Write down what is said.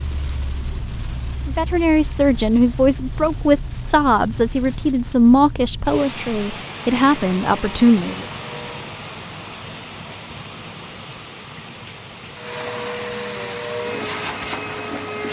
Veterinary surgeon whose voice broke with sobs as he repeated some mawkish poetry. It happened opportunely.